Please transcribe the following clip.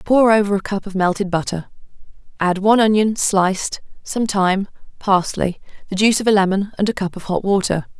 Pour over a cup of melted butter. Add 1 onion, sliced, some thyme, parsley, the juice of a lemon and a cup of hot water.